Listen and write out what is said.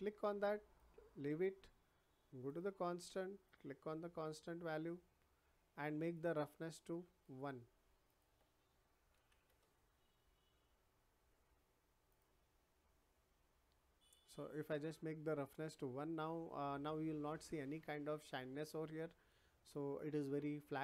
click on that, leave it, go to the constant, click on the constant value and make the roughness to 1. So if I just make the roughness to 1 now, now you will not see any kind of shininess over here. So it is very flat.